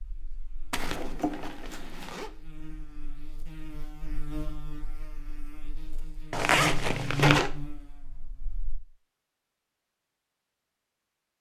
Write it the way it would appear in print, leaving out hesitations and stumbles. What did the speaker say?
(no speech)